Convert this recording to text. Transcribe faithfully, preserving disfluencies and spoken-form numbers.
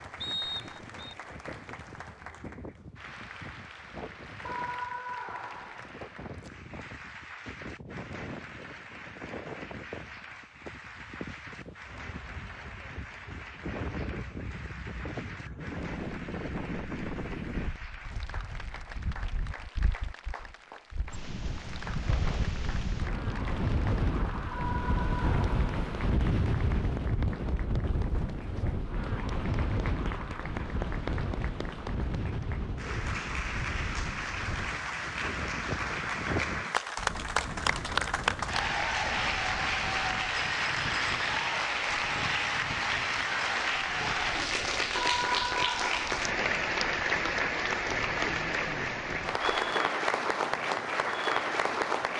(no speech)